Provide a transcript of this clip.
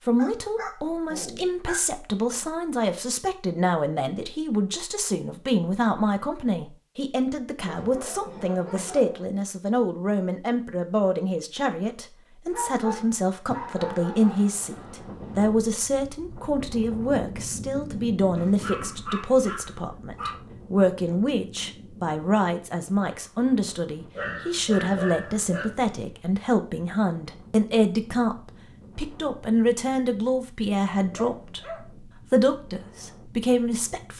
From little, almost imperceptible signs I have suspected now and then that he would just as soon have been without my company. He entered the cab with something of the stateliness of an old Roman emperor boarding his chariot, and settled himself comfortably in his seat. There was a certain quantity of work still to be done in the fixed deposits department, work in which, by rights as Mike's understudy, he should have lent a sympathetic and helping hand. An aide-de-camp picked up and returned a glove Pierre had dropped. The doctors became respectful